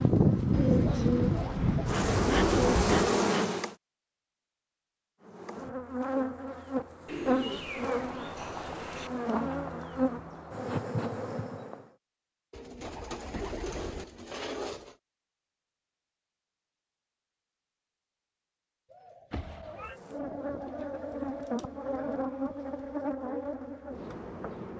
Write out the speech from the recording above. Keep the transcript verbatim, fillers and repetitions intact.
(no speech)